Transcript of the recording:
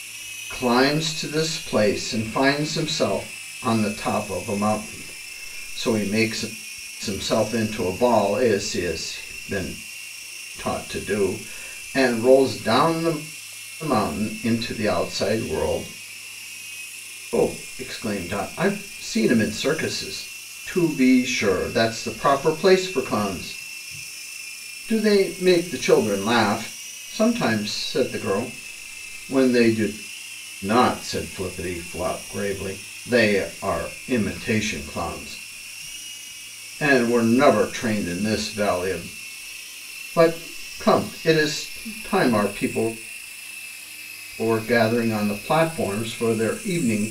climbs to this place and finds himself on the top of a mountain. So he makes himself into a ball, as he has been taught to do, and rolls down the mountain into the outside world. "Oh," exclaimed Dot, "I've seen him in circuses." "To be sure, that's the proper place for clowns." "Do they make the children laugh?" "Sometimes," said the girl. "When they do not," said Flippity-Flop gravely, "they are imitation clowns, and were never trained in this valley of... But come, it is time our people were gathering on the platforms for their evening